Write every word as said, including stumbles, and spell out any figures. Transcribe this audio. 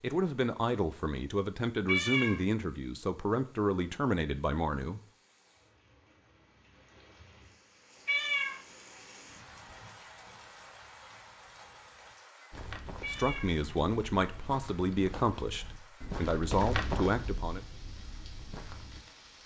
It would have been idle for me to have attempted resuming the interview so peremptorily terminated by Marnu. Struck me as one which might possibly be accomplished, and I resolved to act upon it.